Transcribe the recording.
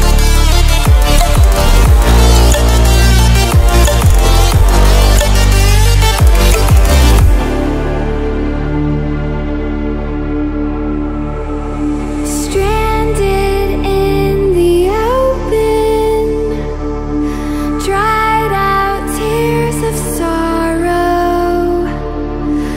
(no speech)